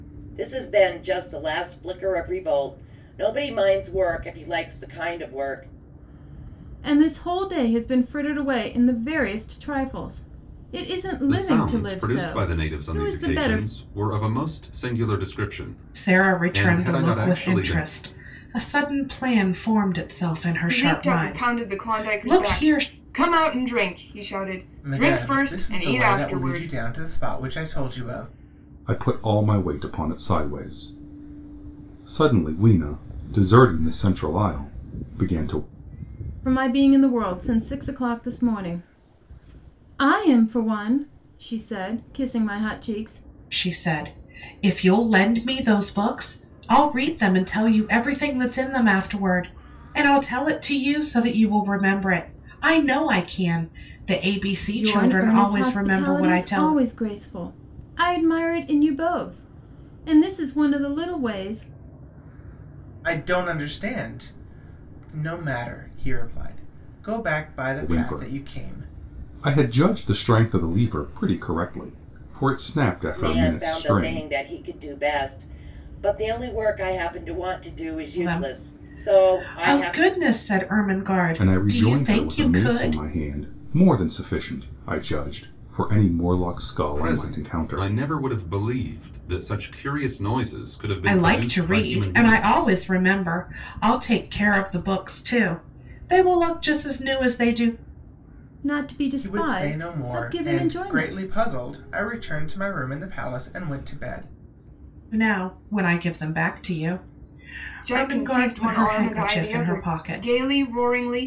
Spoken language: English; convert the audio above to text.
This has been just the last flicker of revolt. Nobody minds work if he likes the kind of work. And this whole day has been frittered away in the veriest trifles. It isn't living to live so. The sounds produced by the natives on these occasions were of a most singular description. Sarah returned the look with interest. A sudden plan formed itself in her sharp mind. He leaped up and pounded the Klondiker's back. Look here! Come out and drink, he shouted. Drink first and eat afterward. That will lead you down to the spot which I told you of. I put all my weight upon it sideways. Suddenly Weena, deserting the central aisle, began to... For my being in the world since 6 o'clock this morning. I am, for one, she said, kissing my hot cheeks. She said, if you'll lend me those books, I'll read them and tell you everything that's in them afterward. And I'll tell it to you so that you will remember it. I know I can. The ABC children always remember what I tell them. Always graceful. I admire it in you both. And this is one of the little ways. I don't understand. No matter, he replied. Go back by the path that you came. I had judged the strength of the lever pretty correctly, for it snapped after a minute's strain. Man found a thing that he could do best, but the only work I happen to want to do is useless. So I have... Oh, goodness, said Ermengarde. And I rejoined her with a mace in my hand, more than sufficient, I judged, for any Morlock skull I might encounter. I never would have believed that such curious noises could have been produced by human beings. I like to read, and I always remember. I'll take care of the books, too. They will look just as new as they do. Not to be despised, he would say no more, but given enjoyment. Greatly puzzled, I returned to my room in the palace and went to bed. Now, when I give them back to you, Jenkins seized one arm and the eye the other, gaily, roaringly,